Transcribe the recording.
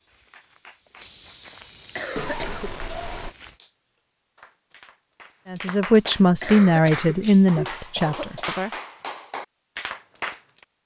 Circumstances of which must be narrated in the next chapter.